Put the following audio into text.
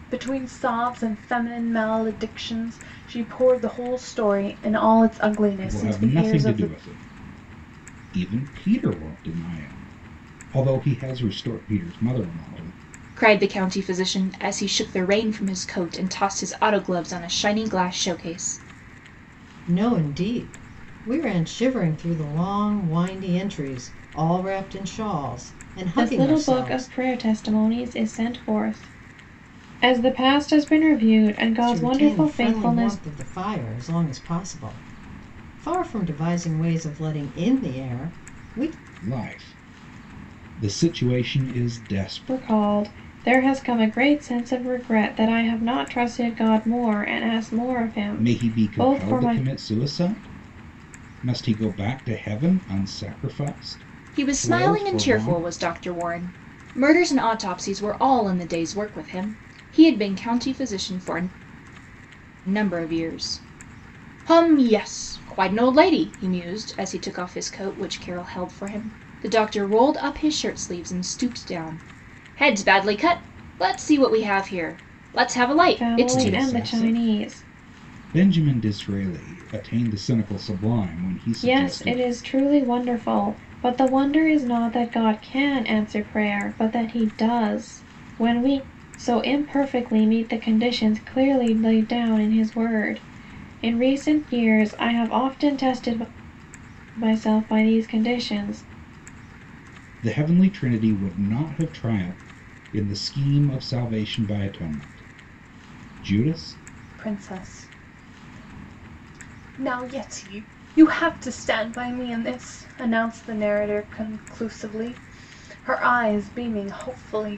Between sobs and feminine maledictions, she poured the whole story in all its ugliness into the ears of the... Even Peter won't deny it, although he has restored Peter's mother-in-law, cried the county physician as he shook the rain from his coat and tossed his auto gloves on a shining glass showcase. No, indeed. We ran shivering through the long, windy entries, all wrapped in shawls, and hugging ourselves. This little book of prayer testimonies is sent forth. As the past has been reviewed and God's wonderful faithfulness of the fire as long as possible. Far from devising ways of letting in the air, life. The situation is desperate. Recalled, there has come a great sense of regret that I have not trusted God more and asked more of Him. May he be compelled to commit suicide? Must he go back to heaven unsacrificed? He was smiling and cheerful, was Dr. Warren. Murders and autopsies were all in the day's work with him. He had been county physician for a number of years. Yes, quite an old lady, he mused, as he took off his coat, which Carol held for him. The doctor rolled up his shirt sleeves and stooped down. Head's badly cut. Let's see what we have here. Let's have a light. Family it's too and the Chinese. Benjamin Disraeli attained the cynical sublime when he suggested... Yes, it is truly wonderful, but the wonder is not that God can answer prayer, but that He does. When we so imperfectly meet the conditions clearly laid down in His Word. In recent years, I have often tested myself by these conditions. The Heavenly Trinity would not have triumphed in the scheme of salvation by atonement. Judas? Princess. Now, Yetive, you have to stand by me in this, announced the narrator conclusively, her eyes beaming hopefully.